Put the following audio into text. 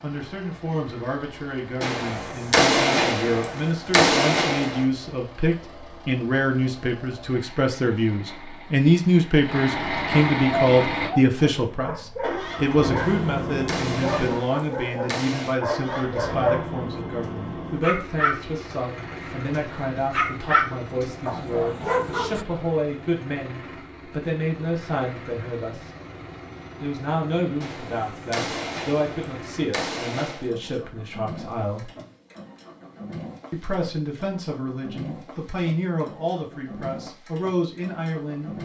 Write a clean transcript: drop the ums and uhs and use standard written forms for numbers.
Under certain forms of arbitrary government in continental Europe, ministers once made use of picked and rare newspapers to express their views, and these newspapers came to be called the official press. It was a crude method and has been long abandoned even by the simpler despotic forms of government. We beg to pay Swiss salt, and then I cried out at the top of my voice these words: "Ship ahoy, good men!" But they made no sign that they heard us. There was now no room for doubt that, though I could not see it, there must be a ship in the Shark's Isle. Free press in defense of religion, the pioneer of all the free press, arose in Ireland